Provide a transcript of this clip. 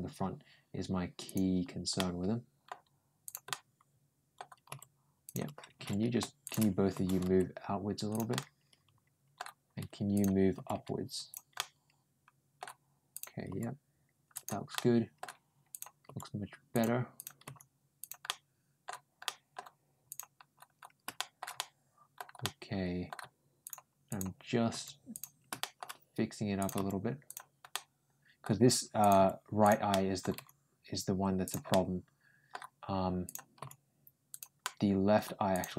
the front is my key concern with them. Yep. Can you both of you move outwards a little bit? And can you move upwards? Okay, yep. That looks good. Looks much better. Okay. I'm just fixing it up a little bit. Because this right eye is the one that's a problem. The left eye actually